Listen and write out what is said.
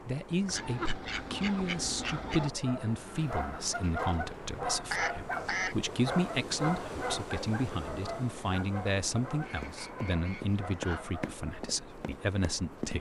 There is a peculiar stupidity and feebleness in the conduct of this affair, which gives me excellent hopes of getting behind it and finding there something else than an individual freak of fanaticism, the evanescent tick